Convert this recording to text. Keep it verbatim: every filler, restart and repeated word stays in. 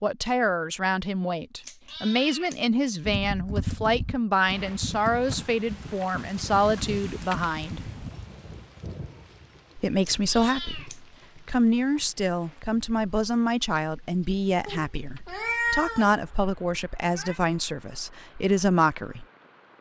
what terrors round him wait. Amazement in his van with flight combined, and sorrow's faded form and solitude behind. It makes me so happy. Come nearer still, come to my bosom, my child, and be yet happier. Talk not of public worship as divine service. It is a mockery.